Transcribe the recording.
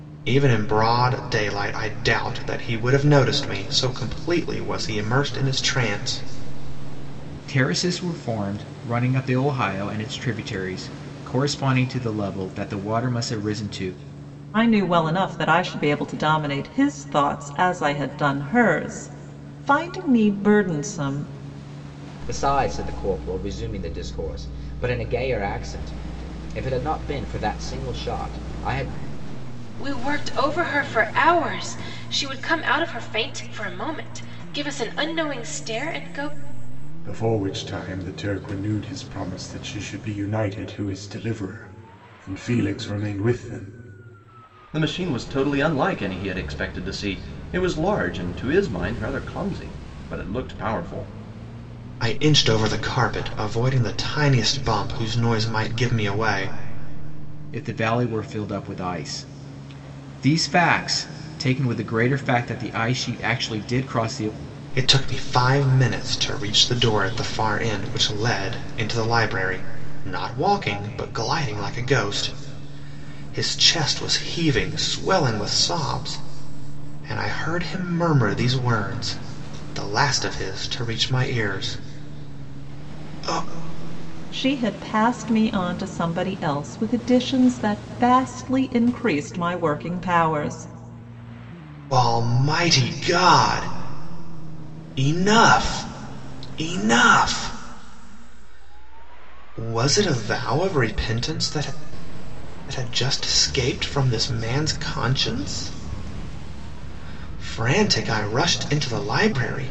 Even in broad daylight I doubt that he would have noticed me, so completely was he immersed in his trance. Terraces were formed, running up the Ohio and its tributaries, corresponding to the level that the water must have risen to. I knew well enough that I should be able to dominate his thoughts as I had done hers, finding me burdensome. Besides, said the corporal, resuming the discourse, but in a gayer accent, if it had not been for that single shot, I had... We worked over her for hours. She would come out of her faint for a moment, give us an unknowing stare, and go... Before which time the Turk renewed his promise that she should be united to his deliverer, and Felix remained with them. The machine was totally unlike any he had expected to see. It was large and, to his mind, rather clumsy, but it looked powerful. I inched over the carpet, avoiding the tiniest bump whose noise might give me away. If the valley were filled up with ice. These facts, taken with the greater fact that the ice sheet actually did cross the... It took me 5 minutes to reach the door at the far end, which led into the library, not walking, but gliding like a ghost. His chest was heaving, swelling with sobs, and I heard him murmur these words, the last of his to reach my ears. Oh. She had passed me on to somebody else with additions that vastly increased my working powers. Almighty God! Enough! Enough! Was it a vow of repentance that had just escaped from this man's conscience? Frantic, I rushed into the library.